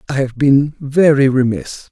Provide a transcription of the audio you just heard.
I have been very remiss.